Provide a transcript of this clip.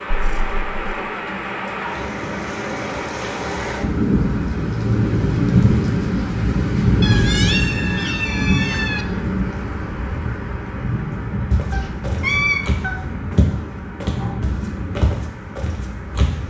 (no speech)